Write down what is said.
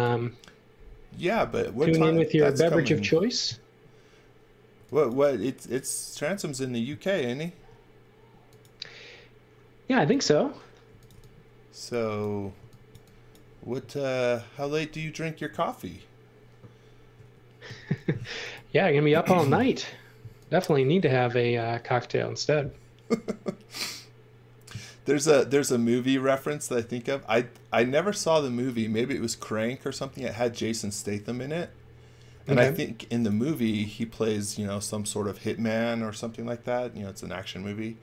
Yeah, but what tune in with your beverage of choice. What? It's Transom's in the UK, ain't he? Yeah, I think so. So, what? How late do you drink your coffee? Yeah, I'm gonna be up all night. Definitely need to have a cocktail instead. There's a movie reference that I think of. I never saw the movie. Maybe it was Crank or something. It had Jason Statham in it. And I think in the movie he plays, some sort of hitman or something like that. It's an action movie.